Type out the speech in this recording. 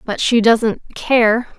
But she doesn't care.